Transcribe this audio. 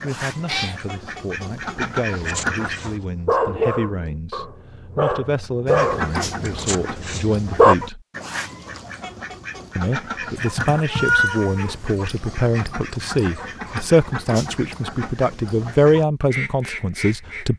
We've had nothing for this fortnight but gales, easterly winds and heavy rains. Not a vessel of any kind or sort joined the fleet. You know that the Spanish ships of war in this port are preparing to put to sea, a circumstance which must be productive of very unpleasant consequences to